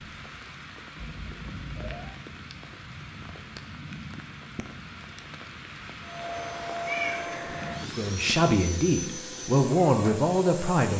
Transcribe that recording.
Shabby indeed, were worn with all the pride of